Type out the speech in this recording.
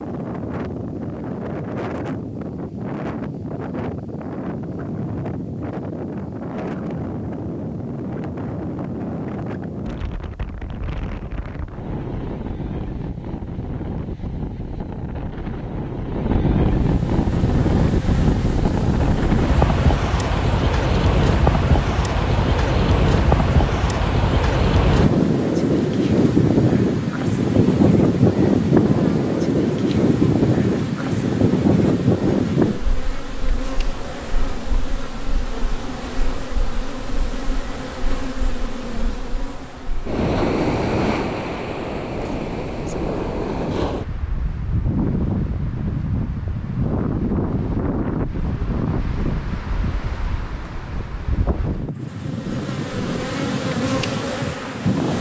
(no speech)